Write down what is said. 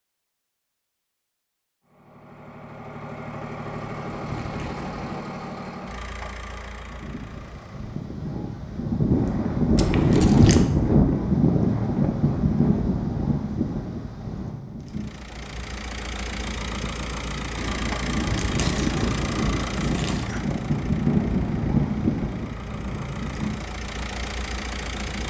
(no speech)